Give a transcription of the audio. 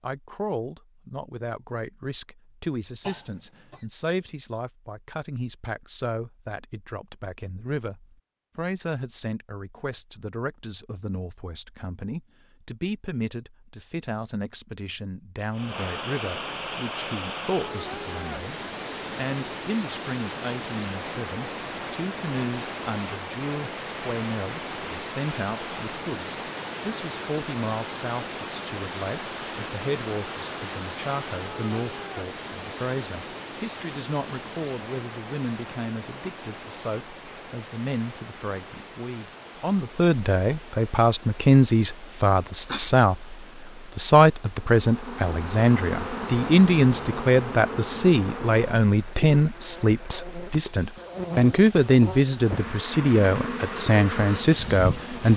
I crawled, not without great risk, to his assistance, and saved his life by cutting his pack so that it dropped back in the river. Fraser had sent a request to the directors of the North West Company to be permitted to fit out an expedition down the Great River, which he thought was the Columbia, and in the spring of 1807, 2 canoes under Jules Quesnel were sent out with goods. This was 40 miles south of Stewart Lake, at the headwaters of the Machaco, the north fork of the Fraser. History does not record whether the women became as addicted to soap as the men to the fragrant weed. On the 3rd day, they passed Mackenzie's farthest south, the site of the present Alexandria. The Indians declared that the sea lay only 10 sleeps distant. Vancouver then visited the Presidio at San Francisco and